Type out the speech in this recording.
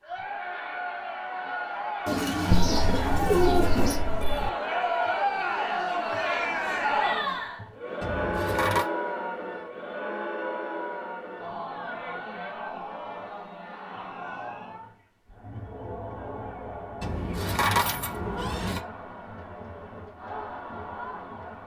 (no speech)